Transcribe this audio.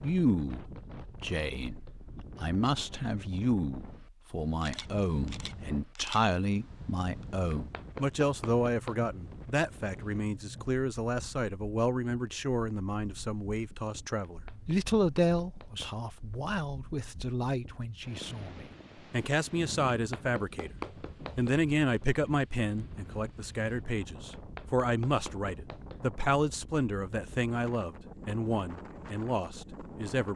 You, Jane. I must have you for my own, entirely my own. Much else, though, I have forgotten. That fact remains as clear as the last sight of a well-remembered shore in the mind of some wave-tossed traveler. Little Adele was half wild with delight when she saw me, and cast me aside as a fabricator. And then again I pick up my pen and collect the scattered pages, for I must write it. The pallid splendor of that thing I loved, and won, and lost, is ever